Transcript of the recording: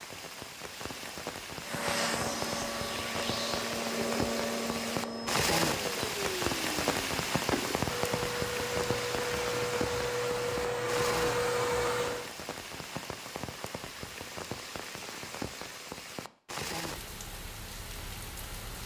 (no speech)